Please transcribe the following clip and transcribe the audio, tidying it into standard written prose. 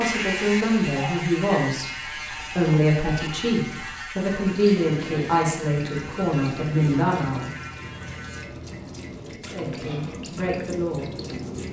possible to remember who he was, only a petty chief of a conveniently isolated corner of Mindanao. Said he, break the law.